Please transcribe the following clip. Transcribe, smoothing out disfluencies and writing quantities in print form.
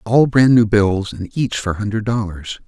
All brand new bills and each for $100.